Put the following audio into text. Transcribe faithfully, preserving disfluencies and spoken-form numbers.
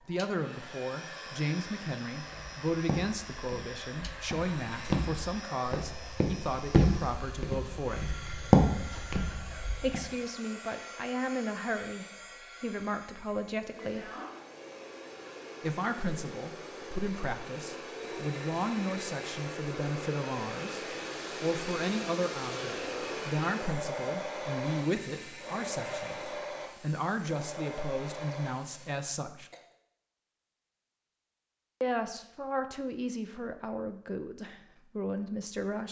The other of the four, James McHenry, voted against the prohibition, showing that, for some cause, he thought it improper to vote for it. "Excuse me, but I am in a hurry," he remarked apologetically. If our principle, put in practice, would wrong your section for the benefit of ours, or for any other object, then our principle, and we with it, are section, and are justly opposed and denounced as such. "Yes, far too easy for our good," groaned Mister Rush.